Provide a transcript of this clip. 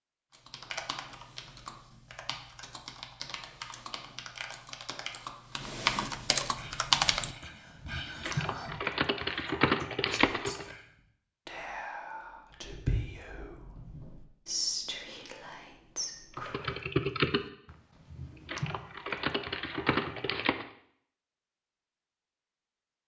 Dare to be you. Streetlights crew.